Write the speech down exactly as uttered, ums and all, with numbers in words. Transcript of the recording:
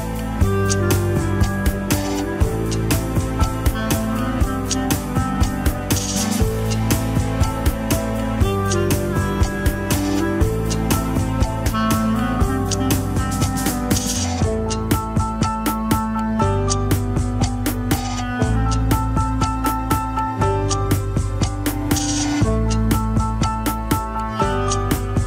(no speech)